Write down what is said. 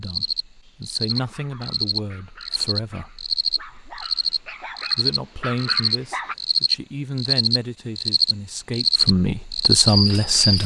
done and say nothing about the word forever? Was it not plain from this that she even then meditated an escape from me to some less sentimental